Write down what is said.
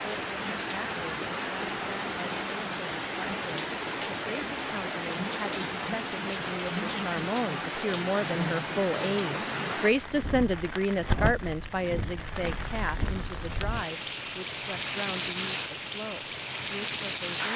Making Mrs. Charmon appear more than her full age. Grace descended the green escarpment by a zigzag path into the drive, which swept round beneath the slope. Grace was a